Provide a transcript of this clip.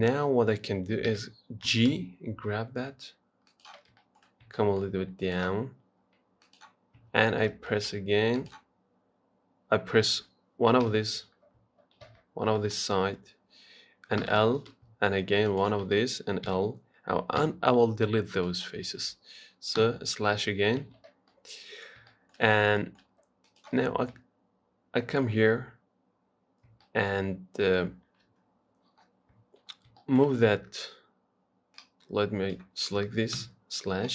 Now what I can do is G, grab that, come a little bit down, and I press again. I press one of this side, and L, and again one of this and L, and I will delete those faces. So slash again, and now I come here and move that. Let me select this slash